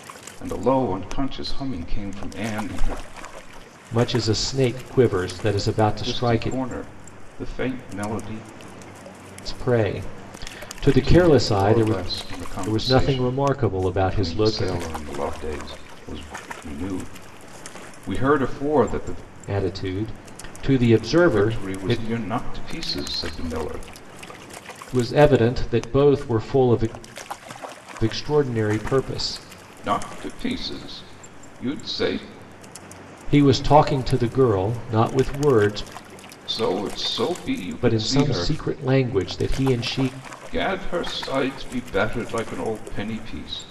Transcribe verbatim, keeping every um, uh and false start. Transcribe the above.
and the low, unconscious humming came from Anne and her. Much as a snake quivers that is about to strike it. Corner, the faint melody. Its prey. To the careless eye, there was, there was nothing remarkable about his look. The sailor in the love days was renewed. We heard afore that the attitude. To the observer, was it knocked to pieces, said the miller. It was evident that both were full of, of extraordinary purpose. Knocked to pieces, you'd say? He was talking to the girl, not with words, so it's so be you but in some her. secret language that he and she. Gad, her sides be battered like an old penny piece.